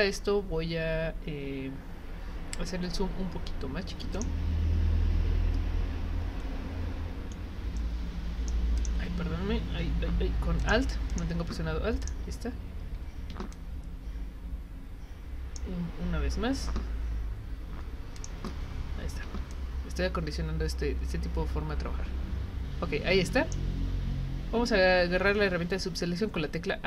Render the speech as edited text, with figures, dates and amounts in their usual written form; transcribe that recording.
esto voy a hacer el zoom un poquito más chiquito. Ay, perdóname, con Alt, mantengo presionado Alt, ahí está. Una vez más. Ahí está. Estoy acondicionando este tipo de forma de trabajar. Ok, ahí está. Vamos a agarrar la herramienta de subselección con la tecla